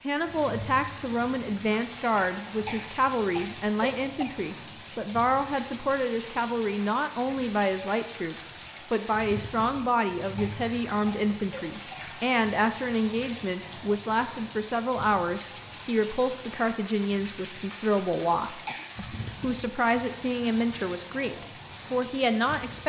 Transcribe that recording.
Hannibal attacks the Roman advance guard with his cavalry and light infantry, but Varro had supported his cavalry not only by his light troops, but by a strong body of his heavy armed infantry, and after an engagement which lasted for several hours, he repulsed the Carthaginians with considerable loss, whose surprise at seeing a mincer was great, for he had not expected